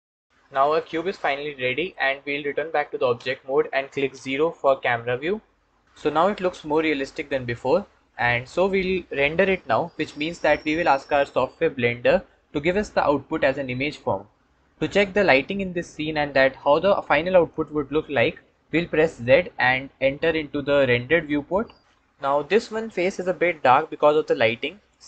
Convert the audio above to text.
Now our cube is finally ready, and we'll return back to the object mode and click 0 for camera view. So now it looks more realistic than before, and so we'll render it now, which means that we will ask our software Blender to give us the output as an image form. To check the lighting in this scene and that how the final output would look like, we'll press Z and enter into the rendered viewport. Now this one face is a bit dark because of the lighting.